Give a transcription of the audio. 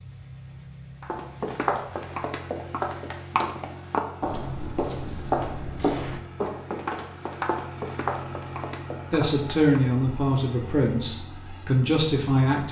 Taciturnity on the part of a prince can justify acting